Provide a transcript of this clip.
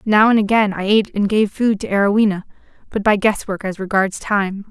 Now and again I ate and gave food to Arowhena, but by guesswork as regards time.